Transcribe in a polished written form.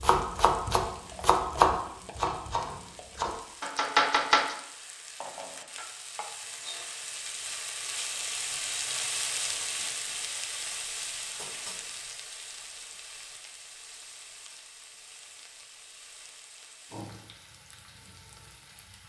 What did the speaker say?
(no speech)